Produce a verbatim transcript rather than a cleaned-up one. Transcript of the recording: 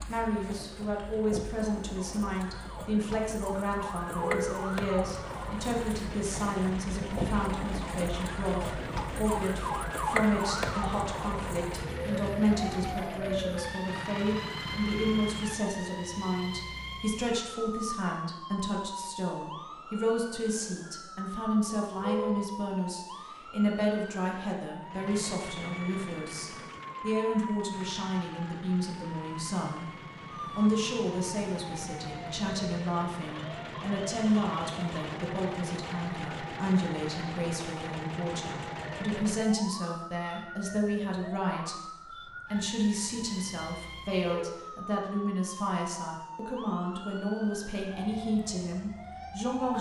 Marius, who had always present to his mind the inflexible grandfather of his own years, interpreted this silence as a profound consecration to God, albeit from it a hot conflict, and augmented his preparations for the faith in the inmost recesses of his mind. He stretched forth his hand and touched stone. He rose to his seat and found himself lying on his burnous in a bed of dry heather, very soft and odoriferous. The air and water were shining in the beams of the morning sun. On the shore the sailors were sitting, chatting and laughing, and at ten yards from them the boat was at anchor, undulating gracefully on the water. Would he present himself there as though he had a right, and should he seat himself, veiled, at that luminous fireside, or command where no one was paying any heed to him? Jean Valjean